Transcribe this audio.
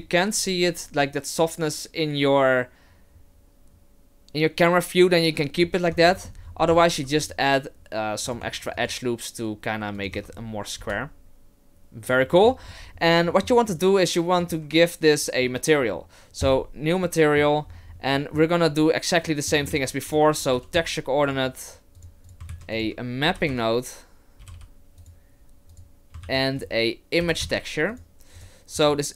You can see it, like that softness in your camera view, then you can keep it like that. Otherwise you just add some extra edge loops to kind of make it a more square. Very cool. And what you want to do is you want to give this a material. So new material, and we're gonna do exactly the same thing as before. So texture coordinate, a mapping node, and a image texture. So this